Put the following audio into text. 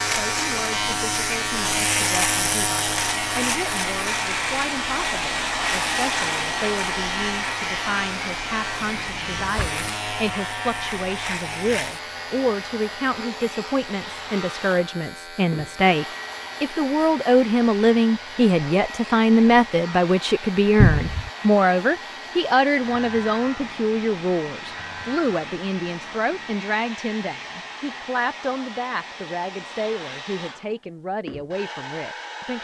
Fighting wars were difficult enough to watch on TV, and written words were quite impossible, especially if they were to be used to define his half-conscious desires and his fluctuations of will, or to recount his disappointments and discouragements and mistakes. If the world owed him a living, he had yet to find the method by which it could be earned. Moreover, he uttered one of his own peculiar roars, flew at the Indian's throat, and dragged him down. He clapped on the back the ragged sailor who had taken Ruddy away from Rick.